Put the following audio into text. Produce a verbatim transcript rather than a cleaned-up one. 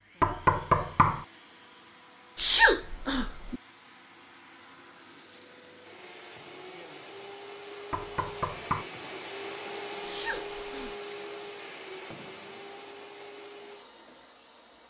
Shoot!